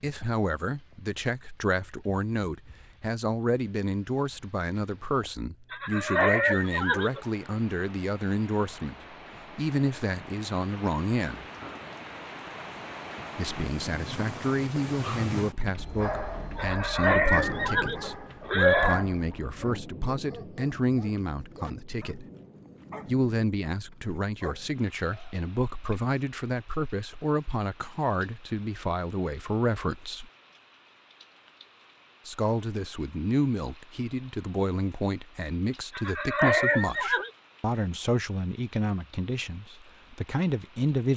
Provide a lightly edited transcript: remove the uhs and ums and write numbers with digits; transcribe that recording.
If, however, the check, draft, or note has already been endorsed by another person, you should write your name directly under the other endorsement, even if that is on the wrong end. This being satisfactory, he will hand you a passbook and some deposit tickets, whereupon you make your first deposit, entering the amount on the ticket. You will then be asked to write your signature in a book provided for that purpose or upon a card to be filed away for reference. Scald this with new milk heated to the boiling point and mixed to the thickness of mush. Modern social and economic conditions, the kind of individual